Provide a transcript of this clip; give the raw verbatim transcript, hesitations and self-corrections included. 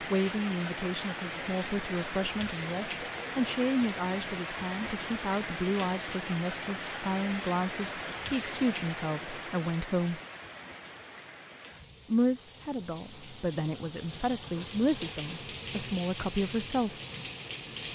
waving the invitation of Missus Morpher to refreshment and rest, and shading his eyes with his hand to keep out the blue-eyed Clytemnestra's siren glances, he excused himself and went home. Mliss had a doll, but then it was emphatically Mliss's doll, a smaller copy of herself.